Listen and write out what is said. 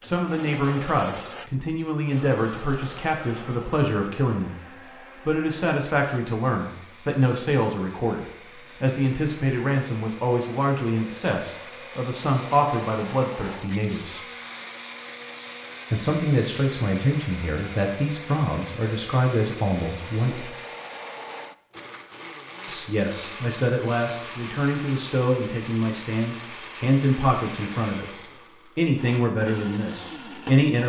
Some of the neighboring tribes continually endeavored to purchase captives for the pleasure of killing them, but it is satisfactory to learn that no sales are recorded, as the anticipated ransom was always largely in excess of the sums offered by the bloodthirsty natives. And something that strikes my attention here is that these frogs are described as almost white. Yes, I said at last, returning to the stove and taking my stand, hands in pockets in front of it. Anything were better than this. Any